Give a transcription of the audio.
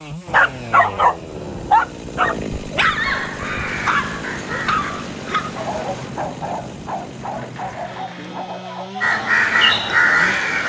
(no speech)